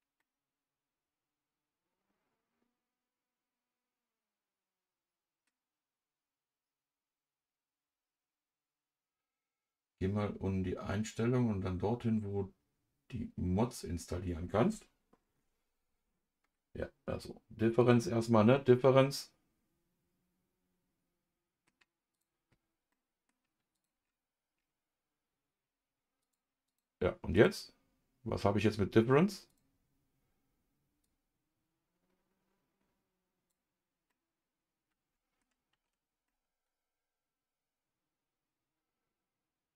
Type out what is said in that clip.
Geh mal in die Einstellungen und dann dorthin, wo die Mods installieren kannst. Ja, also Differenz erstmal, ne? Differenz. Ja, und jetzt? Was habe ich jetzt mit Differenz?